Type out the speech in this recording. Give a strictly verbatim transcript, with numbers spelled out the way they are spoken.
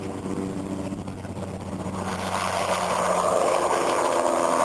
(no speech)